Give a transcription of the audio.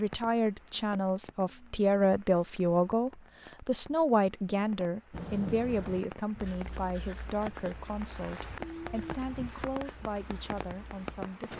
retired channels of Tierra del Fuego, the snow-white gander, invariably accompanied by his darker consort, and standing close by each other on some distance